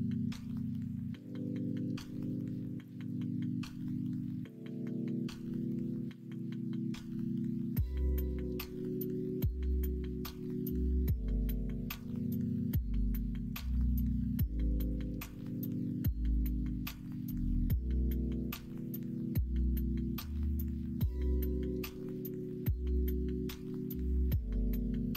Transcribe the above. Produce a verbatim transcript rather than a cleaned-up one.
(no speech)